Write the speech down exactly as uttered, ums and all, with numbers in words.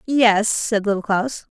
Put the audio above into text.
Yes, said Little Claus.